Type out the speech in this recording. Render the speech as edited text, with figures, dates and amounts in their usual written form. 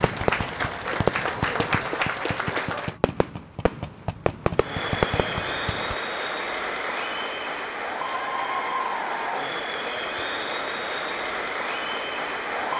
(no speech)